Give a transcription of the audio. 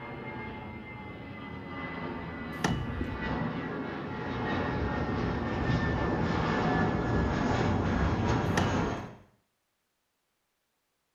(no speech)